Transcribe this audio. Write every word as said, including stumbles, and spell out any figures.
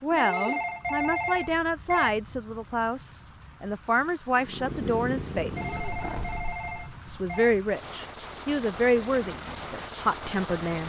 Well, I must lie down outside, said Little Klaus, and the farmer's wife shut the door in his face. Klaus was very rich. He was a very worthy, but hot-tempered man.